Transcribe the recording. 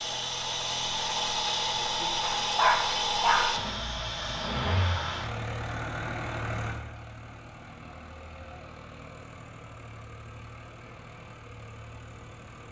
(no speech)